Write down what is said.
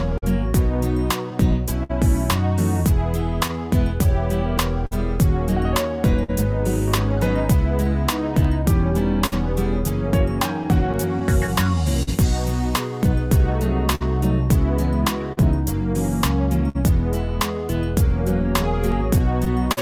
(no speech)